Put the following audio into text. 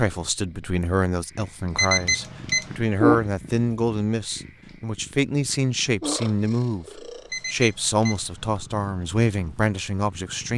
trifle stood between her and those elfin cries, between her and that thin golden mist in which faintly seen shapes seemed to move. Shapes almost of tossed arms, waving, brandishing objects strange